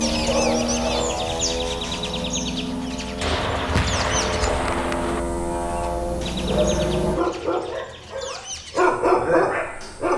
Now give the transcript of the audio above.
(no speech)